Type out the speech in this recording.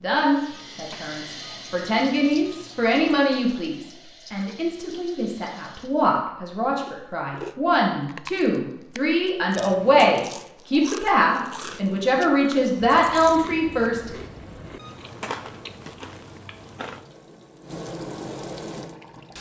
Done, said Turns. For 10 guineas, for any money you please. And instantly they set out to walk, as Rochfort cried, 1, 2, 3, and away! Keep the path, and whichever reaches that elm tree first.